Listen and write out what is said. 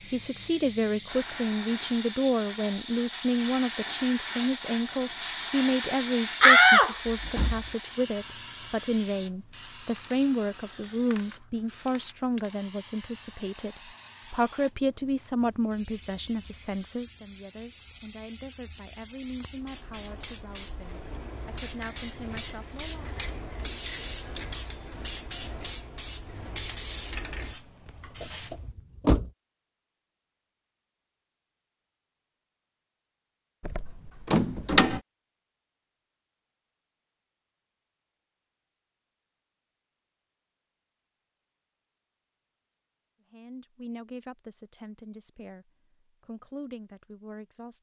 He succeeded very quickly in reaching the door when, loosening one of the chains from his ankle, he made every exertion to force the passage with it, but in vain, the framework of the room being far stronger than was anticipated. Parker appeared to be somewhat more in possession of his senses than the others, and I endeavored by every means in my power to rouse him. I could now contain myself no longer. We now gave up this attempt in despair, concluding that we were exhausted.